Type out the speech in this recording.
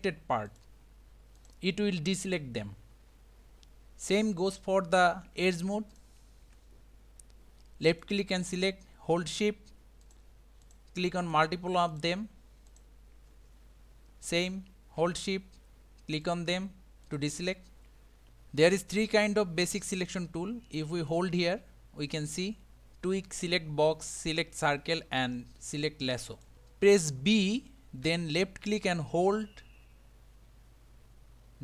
part, it will deselect them. Same goes for the edge mode. Left click and select, hold shift, click on multiple of them. Same, hold shift, click on them to deselect. There is 3 kind of basic selection tool. If we hold here, we can see tweak, select box, select circle and select lasso. Press B, then left click and hold